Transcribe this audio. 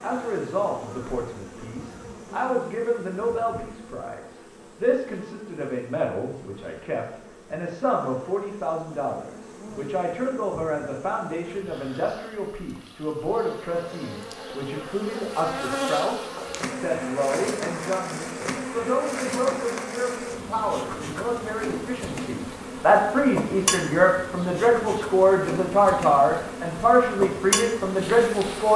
As a result of the Portsmouth Peace, I was given the Nobel Peace Prize. This consisted of a medal, which I kept, and a sum of $40,000, which I turned over as the Foundation of Industrial Peace to a board of trustees, which included Oscar Strauss, Seth Lowe, and John for those who work with European powers in military efficiency that freed Eastern Europe from the dreadful scourge of the Tartars and partially freed it from the dreadful scourge